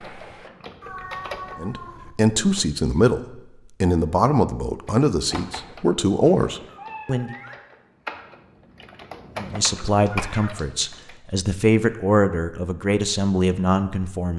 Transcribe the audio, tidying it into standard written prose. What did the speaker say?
and 2 seats in the middle. And in the bottom of the boat, under the seats, were 2 oars. Wendy is supplied with comforts as the favorite orator of a great assembly of nonconformists.